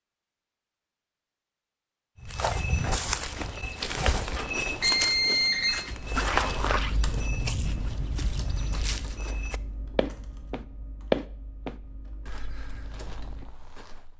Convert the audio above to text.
(no speech)